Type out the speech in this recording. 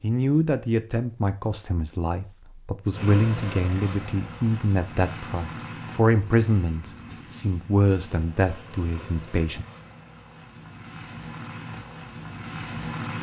He knew that the attempt might cost him his life, but was willing to gain liberty even at that price, for imprisonment seemed worse than death to his impatience.